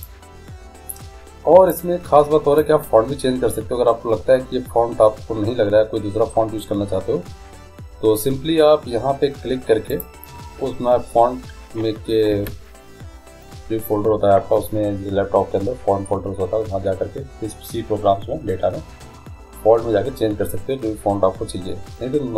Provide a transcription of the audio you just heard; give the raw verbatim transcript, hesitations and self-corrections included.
और इसमें खास बात और है कि आप फॉन्ट भी चेंज कर सकते हो। अगर आपको लगता है कि ये फॉन्ट आपको नहीं लग रहा है, कोई दूसरा फॉन्ट यूज करना चाहते हो, तो सिंपली आप यहाँ पे क्लिक करके उसमें फॉन्ट में के जो फोल्डर होता है आपका, उसमें लैपटॉप के अंदर फॉन्ट फोल्डर होता है, वहाँ जा करके इस सी प्रोग्राम्स में डेटा में फॉन्ट में जाके चेंज कर सकते हो जो भी फॉन्ट आपको चाहिए। नहीं तो